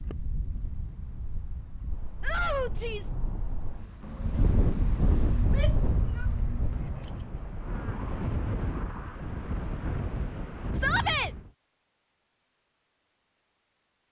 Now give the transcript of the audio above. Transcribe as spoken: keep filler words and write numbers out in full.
Oh, jeez! Stop it!